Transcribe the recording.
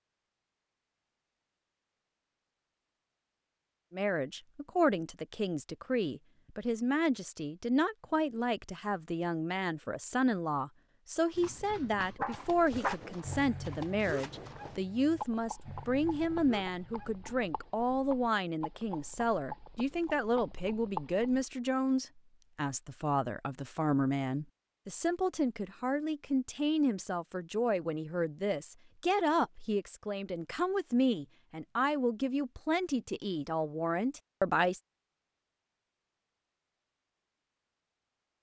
marriage, according to the king's decree, but his majesty did not quite like to have the young man for a son-in-law, so he said that before he could consent to the marriage, the youth must bring him a man who could drink all the wine in the king's cellar. "Do you think that little pig will be good, Mr. Jones?" asked the father of the farmer man. The simpleton could hardly contain himself for joy when he heard this. "Get up," he exclaimed, "and come with me, and I will give you plenty to eat, I'll warrant."